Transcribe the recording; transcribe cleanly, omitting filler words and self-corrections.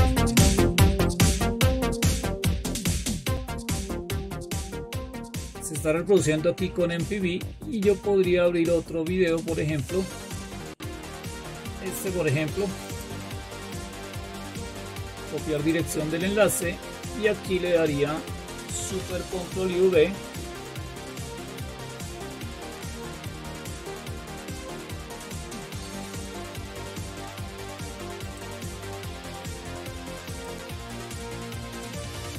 Se está reproduciendo aquí con MPV y yo podría abrir otro video, por ejemplo este, copiar dirección del enlace y aquí le daría super control y V